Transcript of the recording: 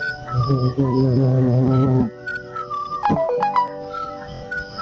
(no speech)